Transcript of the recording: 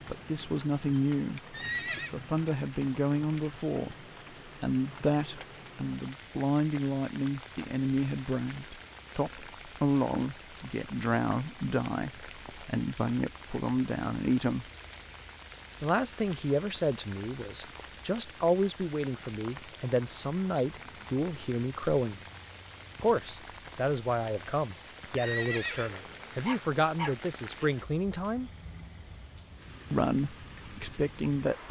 But this was nothing new. The thunder had been going on before, and the blinding lightning the enemy had braved. Top along, get drow, die, and Bunyip put 'em down and eat 'em. The last thing he ever said to me was, "Just always be waiting for me, and then some night you will hear me crowing." Of course, that is why I have come, he added a little sterner. Have you forgotten that this is spring cleaning time? Run, expecting that